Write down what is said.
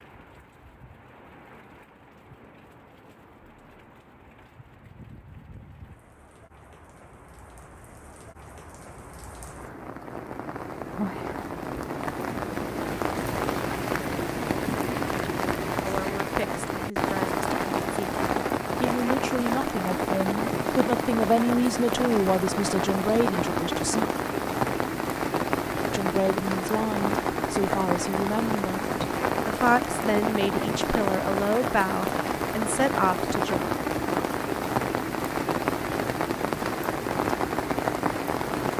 Of any reason at all why this Mr. John Braden should wish to see. John Braden was blind, so far as he remembered. The fox then made each pillar a low bow and set off to join.